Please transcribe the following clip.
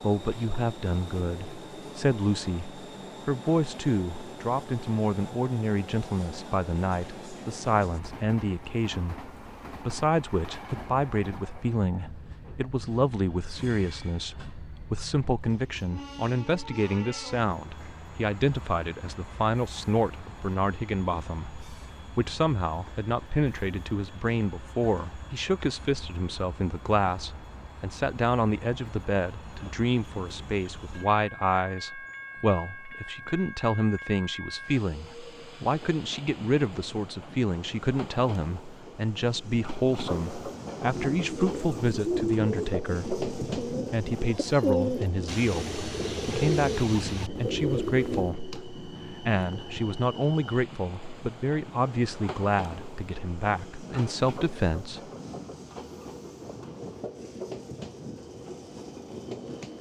"Oh, but you have done good," said Lucy. Her voice, too, dropped into more than ordinary gentleness by the night, the silence, and the occasion, besides which it vibrated with feeling. It was lovely with seriousness, with simple conviction. On investigating this sound, he identified it as the final snort of Bernard Higginbotham, which somehow had not penetrated to his brain before. He shook his fist at himself in the glass, and sat down on the edge of the bed to dream for a space with wide eyes. Well, if she couldn't tell him the thing she was feeling, why couldn't she get rid of the sorts of feelings she couldn't tell him, and just be wholesome? After each fruitful visit to the undertaker, and he paid several in his zeal, he came back to Lucy, and she was grateful. And she was not only grateful, but very obviously glad to get him back. In self-defense,